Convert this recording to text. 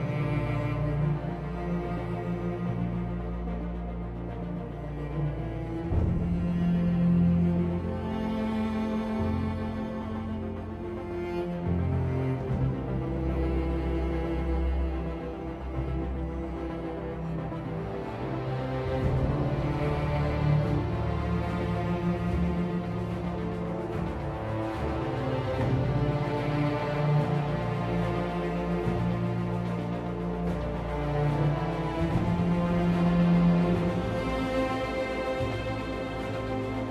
(no speech)